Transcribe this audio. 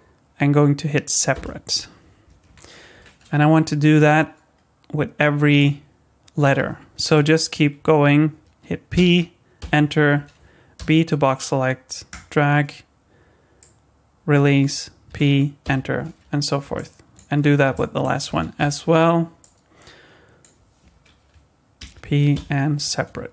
I'm going to hit separate. And I want to do that with every letter. So just keep going, hit P, enter, B to box select, drag, release, P, enter, and so forth. And do that with the last one as well. P and separate.